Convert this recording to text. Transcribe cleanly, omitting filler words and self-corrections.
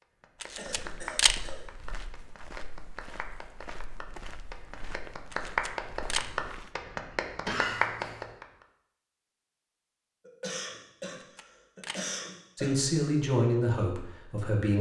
Sincerely join in the hope of her being